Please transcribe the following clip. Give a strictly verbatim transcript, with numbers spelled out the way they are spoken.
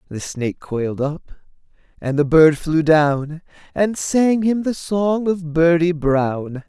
The snake coiled up, and the bird flew down, and sang him the song of Birdie Brown.